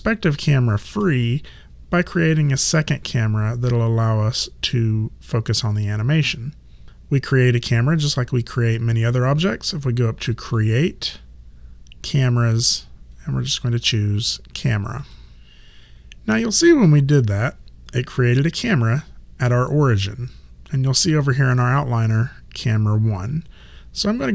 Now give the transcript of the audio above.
perspective camera free by creating a second camera that'll allow us to focus on the animation. We create a camera just like we create many other objects. If we go up to Create, Cameras, and we're just going to choose Camera. Now you'll see when we did that, it created a camera at our origin. And you'll see over here in our outliner, Camera 1. So I'm going to